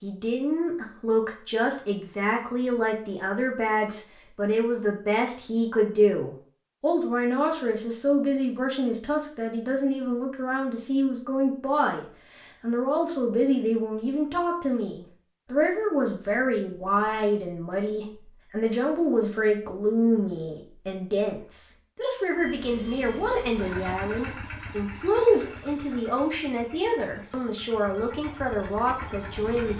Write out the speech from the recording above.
He didn't look just exactly like the other bags, but it was the best he could do. Old Rhinoceros is so busy brushing his tusk that he doesn't even look around to see who's going by. And they're all so busy they won't even talk to me. The river was very wide and muddy, and the jungle was very gloomy and dense. This river begins near one end of the island and flows into the ocean at the other. On the shore, looking for the rock that joins